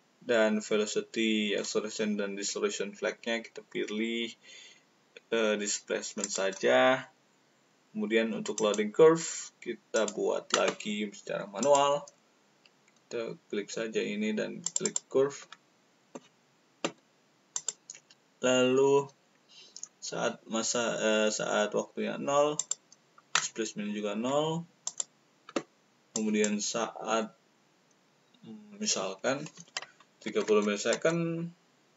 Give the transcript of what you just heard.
dan velocity, acceleration, dan deceleration flag-nya kita pilih displacement saja. Kemudian untuk loading curve kita buat lagi secara manual. Kita klik saja ini dan klik curve. Lalu saat waktunya 0, displacement juga 0. Kemudian saat misalkan 30 millisecond,